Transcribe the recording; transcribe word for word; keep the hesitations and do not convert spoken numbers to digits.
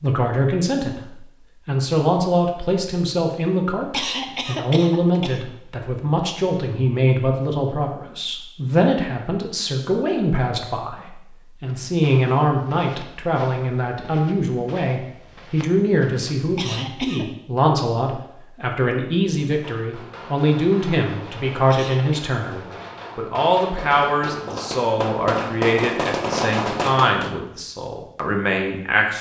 The carter consented, and Sir Launcelot placed himself in the cart, and only lamented that with much jolting he made but little progress. Then it happened Sir Gawain passed by, and seeing an armed knight travelling in that unusual way, he drew near to see who it might be. Launcelot, after an easy victory, only doomed him to be carted in his turn. When all the powers of the soul are created at the same time with the soul, remain actually